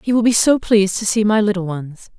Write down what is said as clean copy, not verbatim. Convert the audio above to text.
He will be so pleased to see my little ones.